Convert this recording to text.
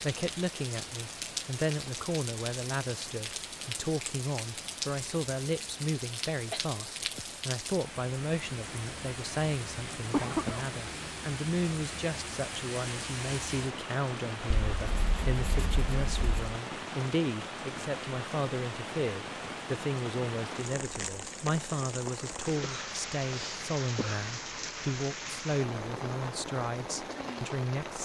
They kept looking at me, and then at the corner where the ladder stood, and talking on, for I saw their lips moving very fast, and I thought by the motion of them that they were saying something about the ladder. And the moon was just such a one as you may see the cow jumping over in the pictured nursery rhyme. Indeed, except my father interfered, the thing was almost inevitable. My father was a tall, staid, solemn man, who walked slowly with long strides, entering next